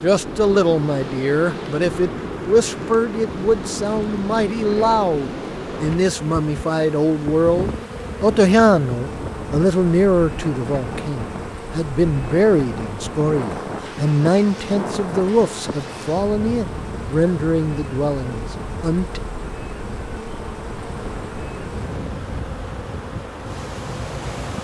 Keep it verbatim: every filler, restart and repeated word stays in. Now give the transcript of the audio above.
Just a little, my dear, but if it whispered, it would sound mighty loud in this mummified old world. Otoyano, a little nearer to the volcano, had been buried in scoria, and nine-tenths of the roofs had fallen in, rendering the dwellings untenable.